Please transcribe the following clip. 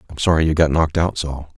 I'm sorry you got knocked out, Saul.